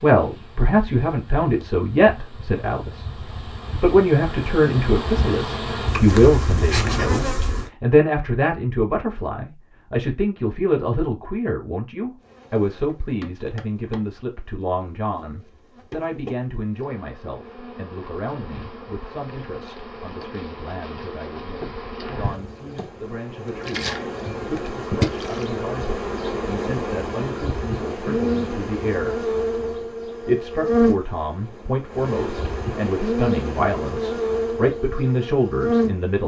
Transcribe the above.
"Well, perhaps you haven't found it so yet," said Alice. "But when you have to turn into a chrysalis, you will someday, you know, and then after that into a butterfly, I should think you'll feel it a little queer, won't you?" I was so pleased at having given the slip to Long John that I began to enjoy myself and look around me with some interest on the strange land that I was in. John seized the branch of a tree, took the crutch out of his armpit, and sent that uncouth needle hurtling through the air. It struck poor Tom, point foremost, and with stunning violence, right between the shoulders in the middle.